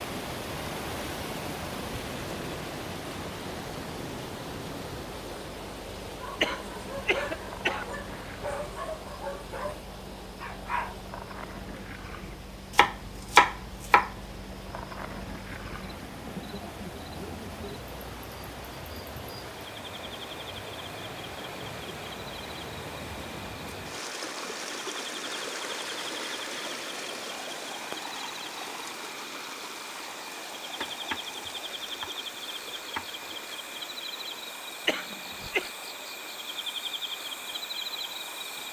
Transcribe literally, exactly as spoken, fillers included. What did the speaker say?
(no speech)